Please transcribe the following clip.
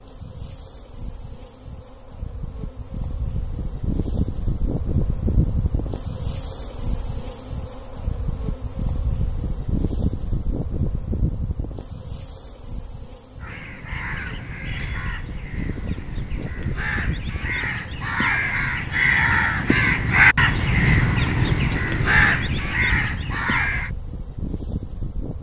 (no speech)